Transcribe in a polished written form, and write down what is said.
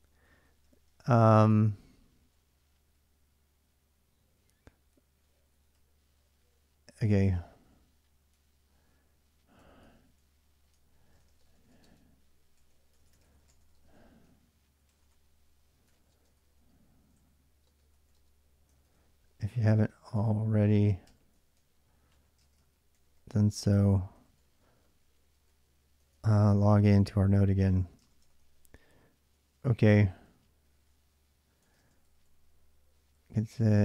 Okay. If you haven't already done so, log into our node again. Okay. It's